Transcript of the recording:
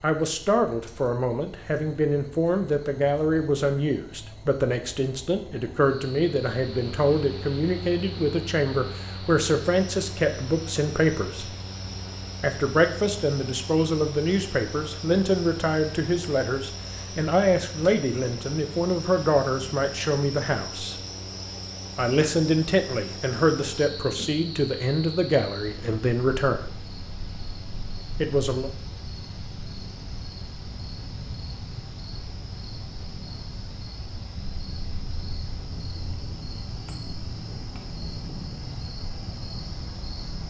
I was startled for a moment, having been informed that the gallery was unused, but the next instant it occurred to me that I had been told it communicated with a chamber where Sir Francis kept books and papers. After breakfast and the disposal of the newspapers, Linton retired to his letters, and I asked Lady Linton if one of her daughters might show me the house. I listened intently and heard the step proceed to the end of the gallery and then return. It was a